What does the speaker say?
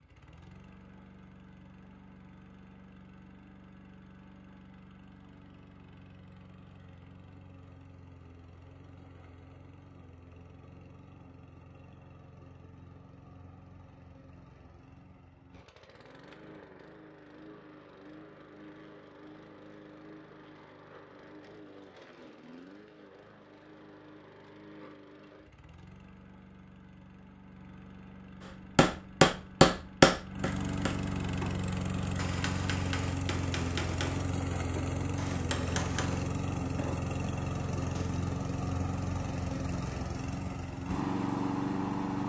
(no speech)